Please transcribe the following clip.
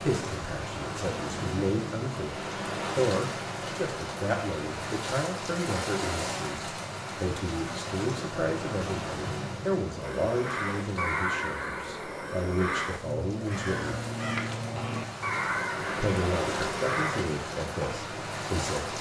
His compassion sentence remained unfinished, for, just at that moment, the child turned over innocence, and to the extreme surprise of everybody, there was a large label on his shoulders, on which the following was written. Holding out her second page at this, he said,